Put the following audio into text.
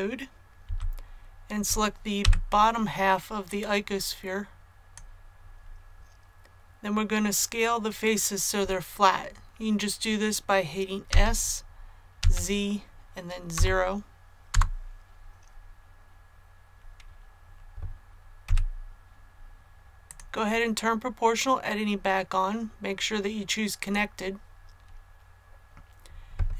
and select the bottom half of the icosphere. Then we're going to scale the faces so they're flat. You can just do this by hitting S, Z, and then 0. Go ahead and turn proportional editing back on. Make sure that you choose connected.